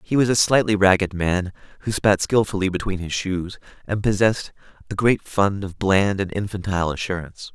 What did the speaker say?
He was a slightly ragged man who spat skillfully between his shoes and possessed a great fund of bland and infantile assurance.